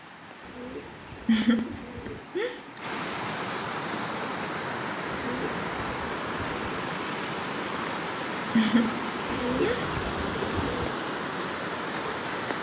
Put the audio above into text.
(no speech)